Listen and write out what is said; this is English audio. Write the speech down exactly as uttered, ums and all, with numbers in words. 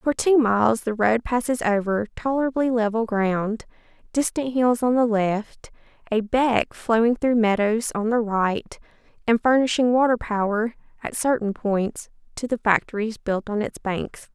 For two miles, the road passes over tolerably level ground, distant hills on the left, a beck flowing through meadows on the right, and furnishing water power at certain points to the factories built on its banks.